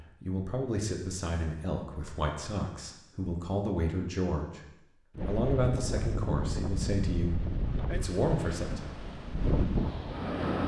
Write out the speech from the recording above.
You will probably sit beside an elk with white socks, who will call the waiter George. Along about the second course, he will say to you, "It's warm for September."